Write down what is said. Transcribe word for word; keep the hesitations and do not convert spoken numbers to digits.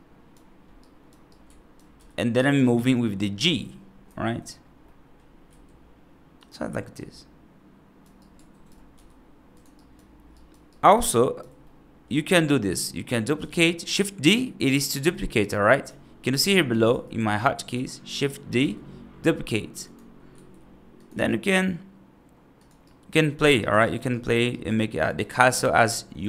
and then I'm moving with the G, right? So like this. Also, you can do this. You can duplicate. Shift D, it is to duplicate, all right? Can you see here below in my hotkeys? Shift D, duplicate. Then you can you can play, all right? You can play and make uh, the castle as you